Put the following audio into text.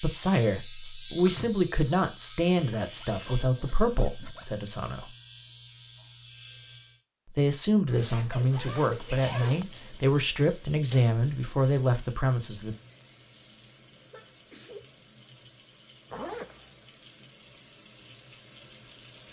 But sire, we simply could not stand that stuff without the purple, said Asano. They assumed this on coming to work, but at night they were stripped and examined before they left the premises.